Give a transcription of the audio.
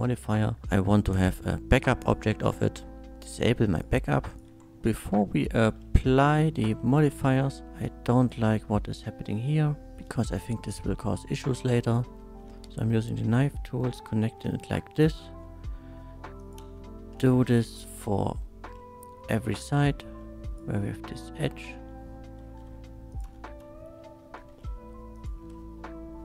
modifier. I want to have a backup object of it. Disable my backup. Before we apply the modifiers, I don't like what is happening here because I think this will cause issues later. So I'm using the knife tools, connecting it like this. Do this for every side where we have this edge.